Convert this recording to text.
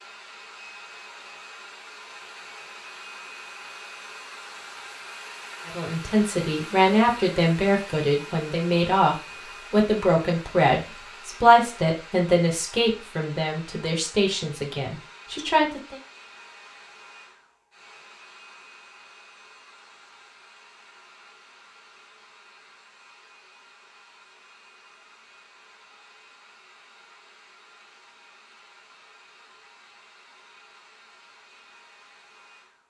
Intensity ran after them barefooted when they made off with the broken thread, spliced it, and then escaped from them to their stations again. She tried to think.